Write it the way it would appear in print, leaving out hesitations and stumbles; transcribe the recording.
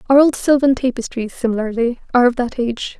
Our old Sylvan tapestries, similarly, are of that age.